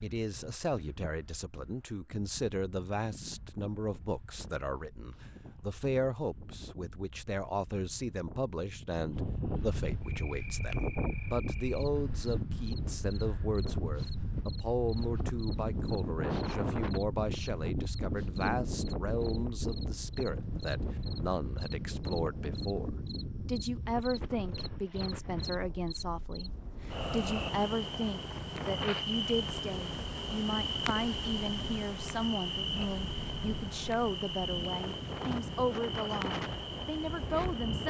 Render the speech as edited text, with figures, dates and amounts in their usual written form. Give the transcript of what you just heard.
It is a salutary discipline to consider the vast number of books that are written, the fair hopes with which their authors see them published, and the fate which awaits them. But the odes of Keats and of Wordsworth, a poem or two by Coleridge, a few more by Shelley, discovered vast realms of the spirit that none had explored before. "Did you ever think," began Spencer again softly, "did you ever think that if you did stay, you might find even here someone to whom you could show the better way? Things over the line, they never go themselves.